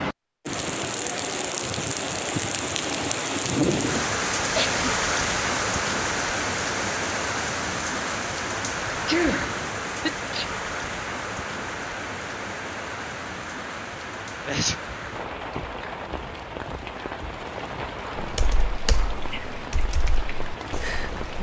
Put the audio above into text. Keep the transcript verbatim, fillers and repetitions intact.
Es-